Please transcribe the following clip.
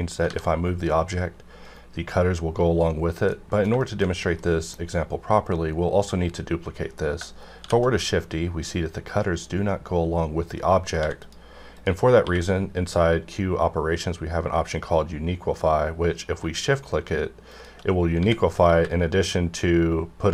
that if I move the object, the cutters will go along with it. But in order to demonstrate this example properly, we'll also need to duplicate this. If I were to Shift D, we see that the cutters do not go along with the object. And for that reason, inside Q operations, we have an option called Uniquify, which if we shift click it, it will uniquify in addition to put